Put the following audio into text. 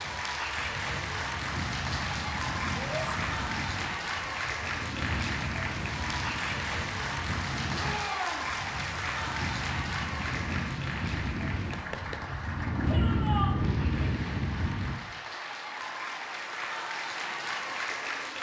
(no speech)